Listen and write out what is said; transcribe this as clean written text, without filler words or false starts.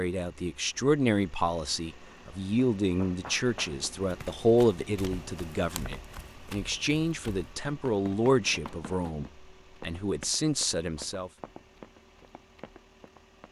carried out the extraordinary policy of yielding the churches throughout the whole of Italy to the government in exchange for the temporal lordship of Rome, and who had since set himself